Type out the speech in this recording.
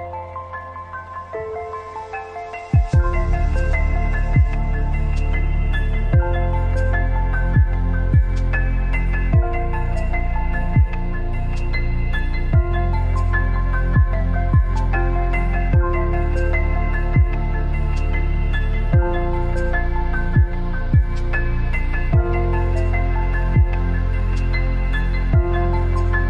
(no speech)